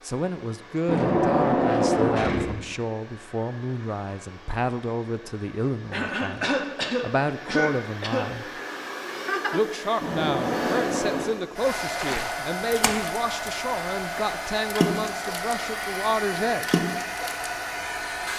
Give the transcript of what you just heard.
So when it was good and dark, I slid out from shore before moonrise and paddled over to the Illinois bank, about a quarter of a mile. Look sharp now, Bert sets in the closest to you, and maybe he's washed ashore and got tangled amongst the brush at the water's edge.